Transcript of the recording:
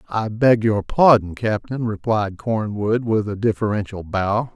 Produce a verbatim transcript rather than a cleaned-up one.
"I beg your pardon, Captain," replied Cornwood with a deferential bow.